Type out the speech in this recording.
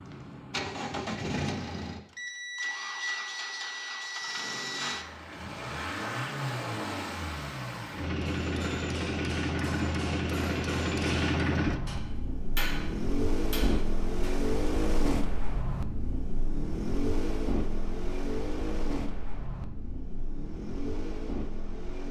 (no speech)